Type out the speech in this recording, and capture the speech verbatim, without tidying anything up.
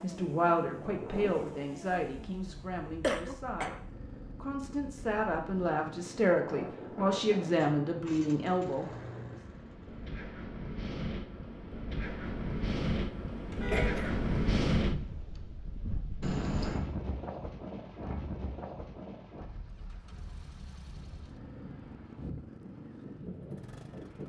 Mister Wilder, quite pale with anxiety, came scrambling to her side. Constance sat up and laughed hysterically while she examined a bleeding elbow.